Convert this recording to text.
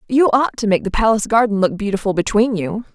You ought to make the palace garden look beautiful between you.